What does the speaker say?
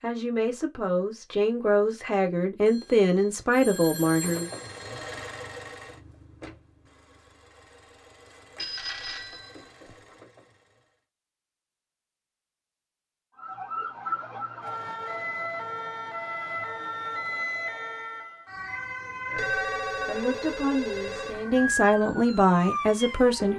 As you may suppose, Jane grows haggard and thin in spite of old Marjorie. I looked upon me standing silently by as a person